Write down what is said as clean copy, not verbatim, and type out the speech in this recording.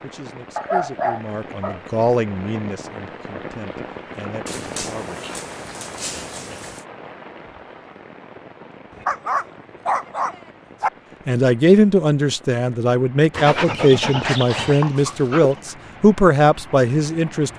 which is an exquisite remark on the galling meanness and contempt and poverty. And I gave him to understand that I would make application to my friend Mr. Wilkes, who perhaps by his interest